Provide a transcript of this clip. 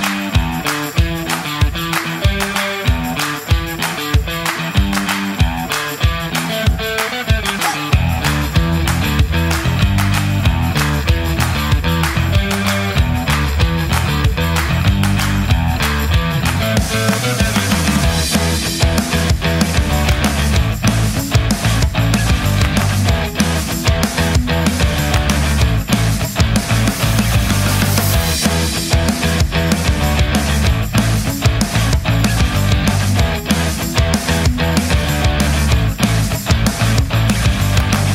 (no speech)